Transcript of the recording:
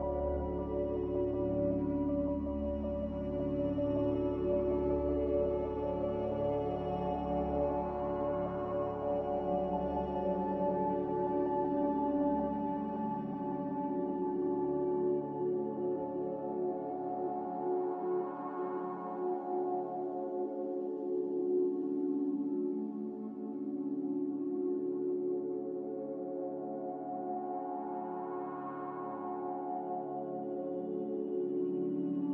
(no speech)